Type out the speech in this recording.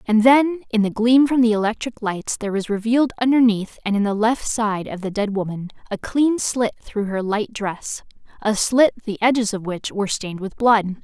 And then, in the gleam from the electric lights, there was revealed underneath and in the left side of the dead woman a clean slit through her light dress, a slit the edges of which were stained with blood.